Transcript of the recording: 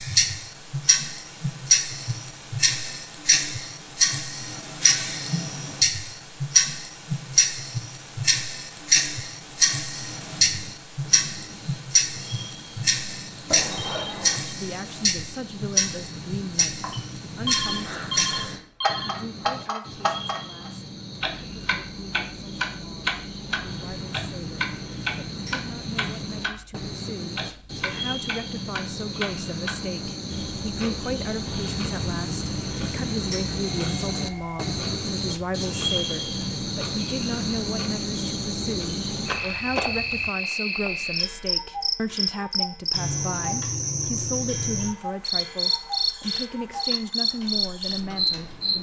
The actions of such villains as the Green Knight, the uncommon success, who drew closer his chases at last, took his refuge in such a mob, his rivals slower, that he did not know what measures to pursue, or how to rectify so gross a mistake. He grew quite out of patience at last, and cut his way through the insulting mob, with his rival's saber, but he did not know what measures to pursue, or how to rectify so gross a mistake. Merchant happening to pass by, he sold it to him for a trifle, and took in exchange nothing more than a mantle